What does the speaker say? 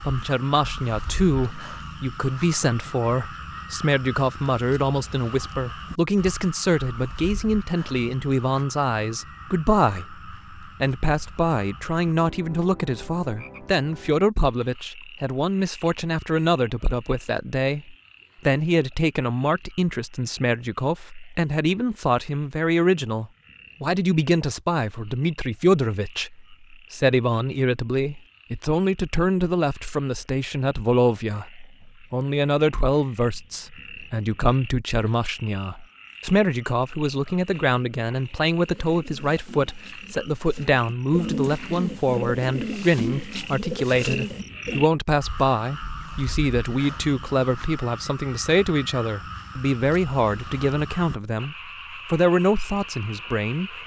From Chermashnya, too. You could be sent for, Smerdyakov muttered, almost in a whisper, looking disconcerted but gazing intently into Ivan's eyes. Goodbye, and passed by, trying not even to look at his father. Then Fyodor Pavlovich had one misfortune after another to put up with that day. Then he had taken a marked interest in Smerdyakov, and had even thought him very original. "Why did you begin to spy for Dmitri Fyodorovich?" said Ivan irritably. "It's only to turn to the left from the station at Volovya. Only another 12 versts, and you come to Chermashnya." Smerdyakov, who was looking at the ground again and playing with the toe of his right foot, set the foot down, moved the left one forward, and, grinning, articulated, "You won't pass by. You see that we two clever people have something to say to each other. It would be very hard to give an account of them." For there were no thoughts in his brain,